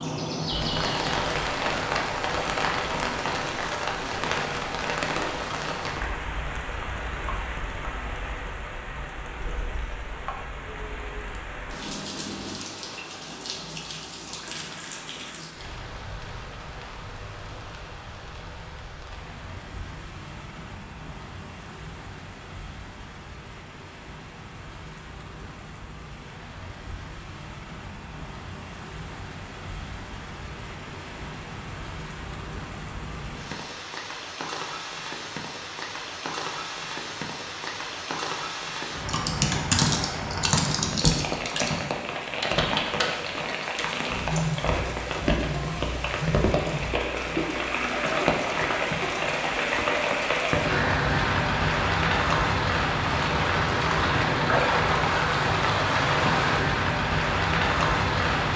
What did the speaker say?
(no speech)